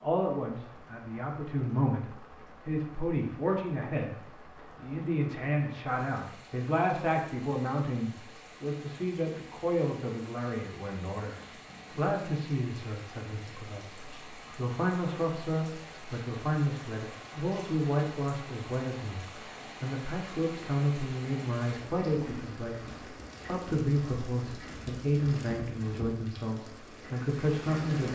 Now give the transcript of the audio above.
All at once, at the opportune moment, his pony forging ahead, the Indian's hand shot out. His last act before mounting was to see that the coils of his lariat were in order. "Glad to see you, sir," said Mrs. Quebec. "You'll find us rough, sir, but you'll find us ready. Those we whitewashed as white as me, and the patchwork counterpane made my eyes quite ache with the brightness." Drops of rain proposed to trek Aiden's bank and enjoyed themselves, and could touch nothing but